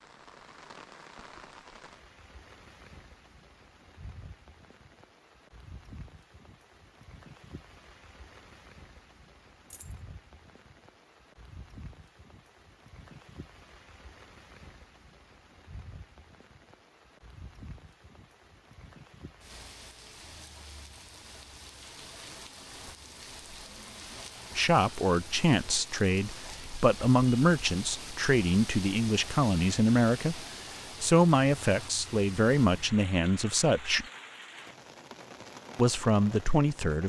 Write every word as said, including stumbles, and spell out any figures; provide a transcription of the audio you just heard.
Shop or chance trade, but among the merchants trading to the English colonies in America, so my effects lay very much in the hands of such. Was from the twenty-third